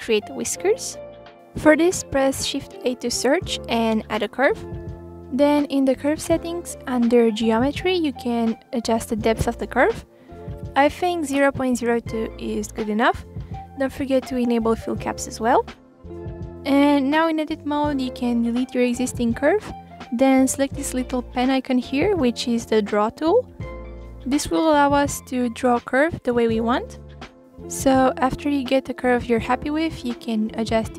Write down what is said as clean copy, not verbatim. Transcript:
create whiskers. For this, press Shift-A to search and add a curve. Then in the curve settings, under geometry, you can adjust the depth of the curve. I think 0.02 is good enough. Don't forget to enable fill caps as well. And now in edit mode, you can delete your existing curve. Then select this little pen icon here, which is the draw tool. This will allow us to draw a curve the way we want. So after you get the curve you're happy with, you can adjust